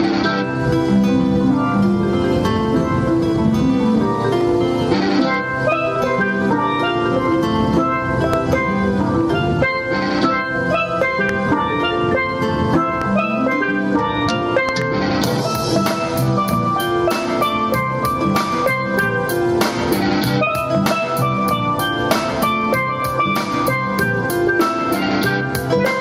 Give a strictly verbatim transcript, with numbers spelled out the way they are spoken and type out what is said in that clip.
(no speech)